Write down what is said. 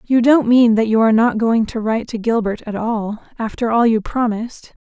You don't mean that you are not going to write to Gilbert at all, after all you promised?